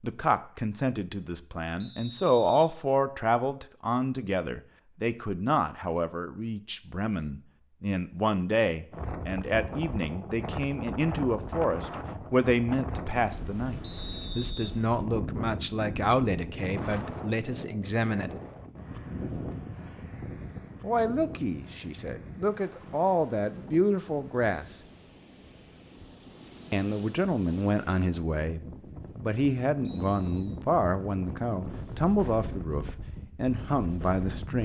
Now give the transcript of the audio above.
The cock consented to this plan, and so all four travelled on together. They could not, however, reach Bremen in one day, and at evening they came into a forest where they meant to pass the night. This does not look much like our letter K, but let us examine it. "Why, looky," she said. "Look at all that beautiful grass." And the gentleman went on his way, but he hadn't gone far when the cow tumbled off the roof and hung by the string.